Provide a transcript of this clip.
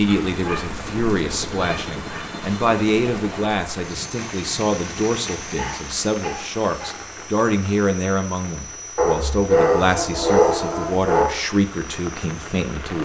Immediately there was a furious splashing, and by the aid of the glass I distinctly saw the dorsal fins of several sharks darting here and there among them, whilst over the glassy surface of the water a shriek or two came faintly to